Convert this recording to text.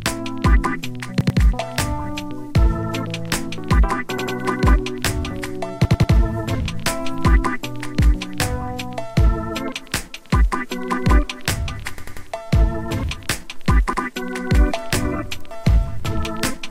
(no speech)